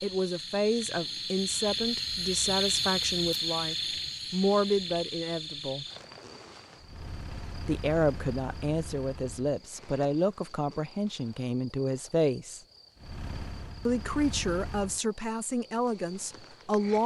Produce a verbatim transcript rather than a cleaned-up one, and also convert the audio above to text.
It was a phase of incipient dissatisfaction with life, morbid but inevitable. The Arab could not answer with his lips, but a look of comprehension came into his face. The creature of surpassing elegance, a